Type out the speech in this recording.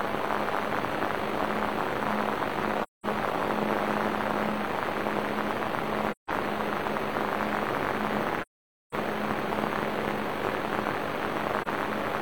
(no speech)